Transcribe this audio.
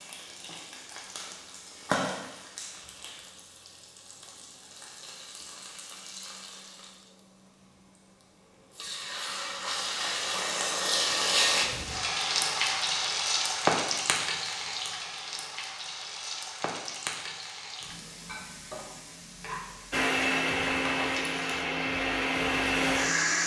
(no speech)